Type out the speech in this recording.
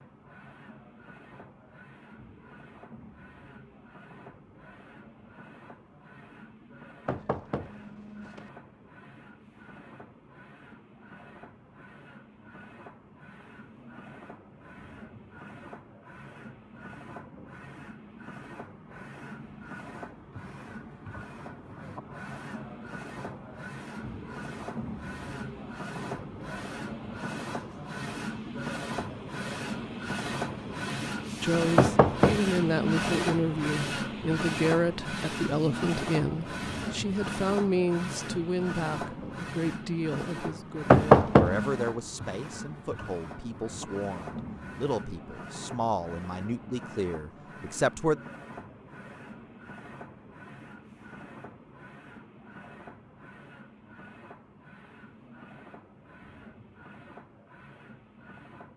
Joe's even in that little interview with the Garrett at the Elephant Inn. She had found means to win back a great deal of his goodwill. Wherever there was space and foothold, people swarmed. Little people, small and minutely clear, except where...